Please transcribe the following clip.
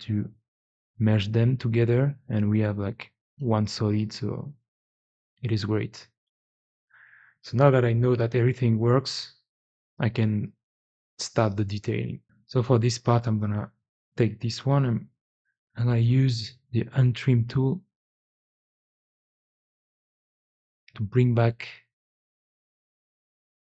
to mesh them together, and we have like one solid, so it is great. So now that I know that everything works, I can start the detailing. So for this part, I'm gonna take this one and I use the untrim tool to bring back